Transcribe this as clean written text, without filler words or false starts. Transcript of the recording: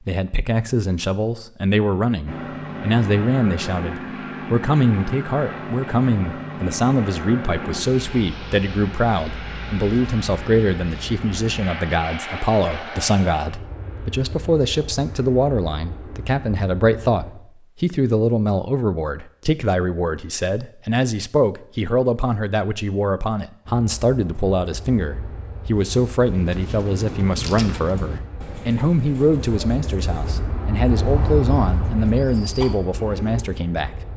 They had pickaxes and shovels, and they were running. And as they ran, they shouted, "We're coming, take heart, we're coming." And the sound of his reed pipe was so sweet that he grew proud and believed himself greater than the chief musician of the gods, Apollo, the sun god. But just before the ship sank to the waterline, the captain had a bright thought. He threw the little Mel overboard. "Take thy reward," he said, and as he spoke, he hurled upon her that which he wore upon it. Hans started to pull out his finger. He was so frightened that he felt as if he must run forever. And home he rode to his master's house, and had his old clothes on, and the mare in the stable before his master came back.